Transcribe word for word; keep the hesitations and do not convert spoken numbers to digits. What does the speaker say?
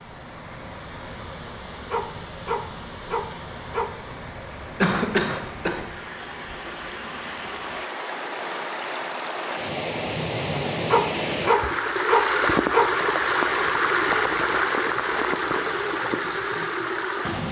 (no speech)